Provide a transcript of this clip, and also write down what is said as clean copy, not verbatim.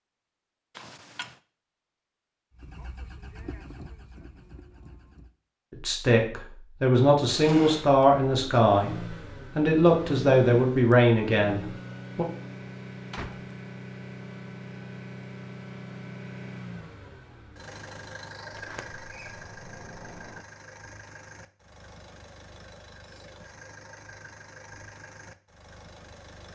Stick. There was not a single star in the sky, and it looked as though there would be rain again.